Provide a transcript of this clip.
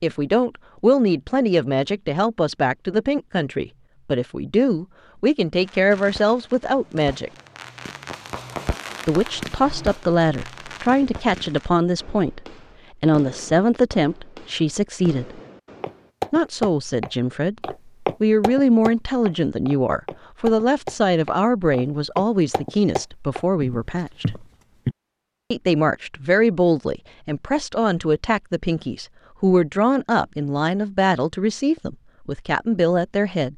If we don't, we'll need plenty of magic to help us back to the Pink Country. But if we do, we can take care of ourselves without magic." The witch tossed up the ladder, trying to catch it upon this point, and on the 7th attempt, she succeeded. "Not so," said Jimfred. "We are really more intelligent than you are, for the left side of our brain was always the keenest before we were patched." They marched very boldly and pressed on to attack the Pinkies, who were drawn up in line of battle to receive them, with Cap'n Bill at their head.